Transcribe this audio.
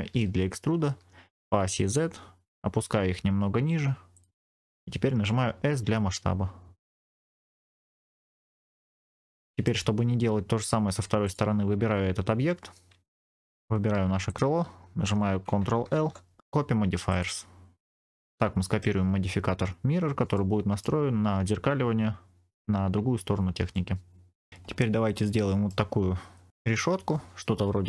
и для экструда по оси Z. Опускаю их немного ниже. И теперь нажимаю S для масштаба. Теперь, чтобы не делать то же самое со второй стороны, выбираю этот объект. Выбираю наше крыло. Нажимаю Ctrl-L. Copy Modifiers. Так мы скопируем модификатор Mirror, который будет настроен на отзеркаливание на другую сторону техники. Теперь давайте сделаем вот такую решетку. Что-то вроде